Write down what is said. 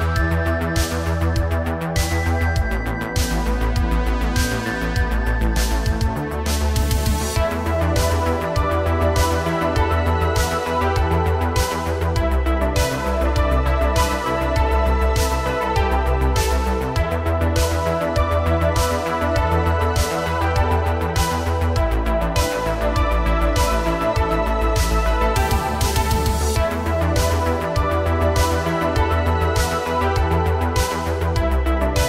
(no speech)